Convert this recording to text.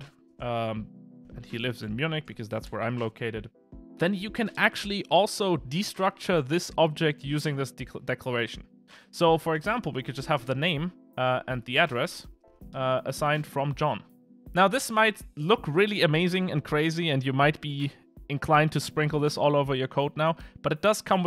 and he lives in Munich because that's where I'm located, then you can actually also destructure this object using this declaration. So for example, we could just have the name and the address assigned from John. Now this might look really amazing and crazy, and you might be inclined to sprinkle this all over your code now, but it does come